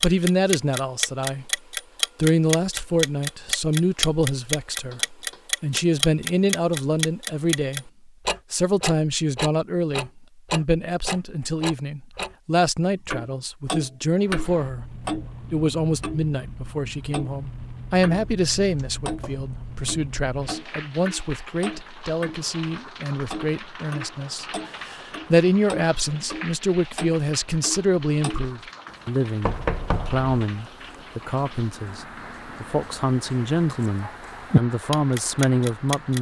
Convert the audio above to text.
But even that is not all, said I. During the last fortnight, some new trouble has vexed her, and she has been in and out of London every day. Several times she has gone out early, and been absent until evening. Last night, Traddles, with this journey before her, it was almost midnight before she came home. I am happy to say, Miss Wickfield, pursued Traddles, at once with great delicacy and with great earnestness, that in your absence Mr. Wickfield has considerably improved. Living, the ploughmen, the carpenters, the fox-hunting gentlemen, and the farmers smelling of mutton